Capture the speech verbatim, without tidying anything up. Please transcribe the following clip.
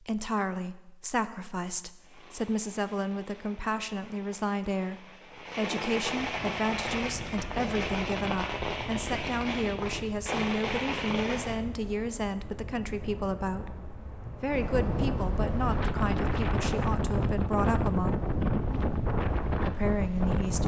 "Entirely. Sacrificed," said Missus Evelyn with a compassionately resigned air. "Education, advantages, and everything given up, and set down here where she has seen nobody from year's end to year's end but the country people about. Very good people, but not the kind of people she ought to have been brought up among." "Preparing in the East